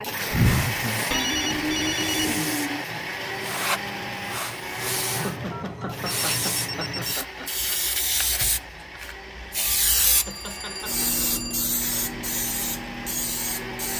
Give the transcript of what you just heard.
(no speech)